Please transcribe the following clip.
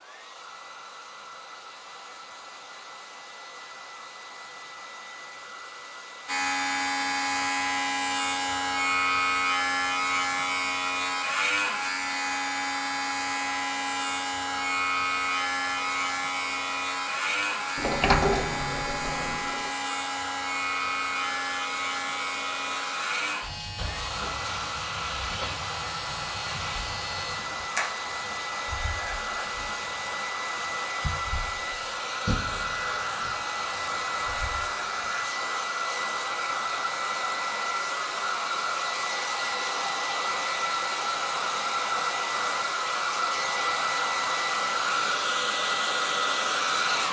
(no speech)